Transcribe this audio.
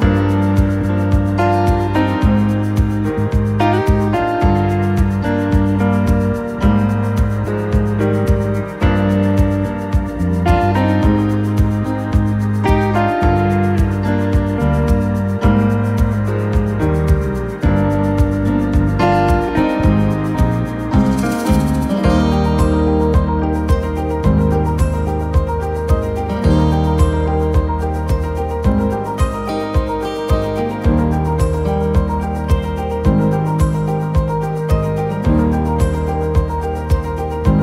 (no speech)